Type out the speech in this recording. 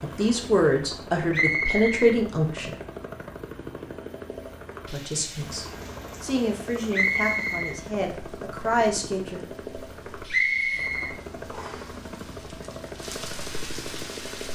These words, uttered with penetrating unction. Participants. Seeing a Phrygian cap upon his head, a cry escaped her.